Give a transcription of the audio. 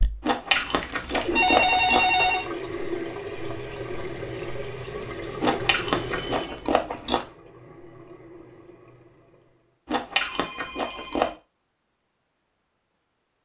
(no speech)